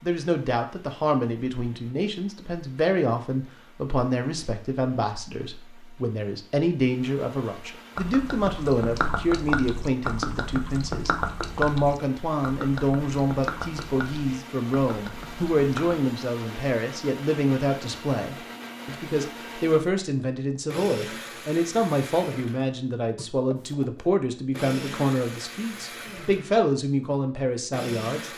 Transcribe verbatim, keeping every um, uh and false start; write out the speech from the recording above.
There is no doubt that the harmony between two nations depends very often upon their respective ambassadors, when there is any danger of a rupture. The Duke de Matalona procured me the acquaintance of the two princes, Don Marc-Antoine and Don Jean-Baptiste Borghese from Rome, who were enjoying themselves in Paris, yet living without display. It's because they were first invented in Savoy, and it's not my fault if you imagine that I swallowed two of the porters to be found at the corner of the streets, big fellows whom you call in Paris saliards,